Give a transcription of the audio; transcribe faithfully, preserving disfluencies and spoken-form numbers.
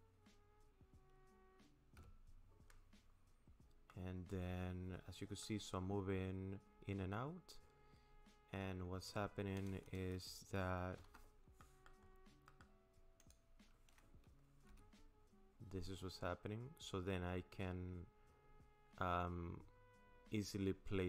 And then as you can see, some moving in and out. And what's happening is that this is what's happening. So then I can um, easily place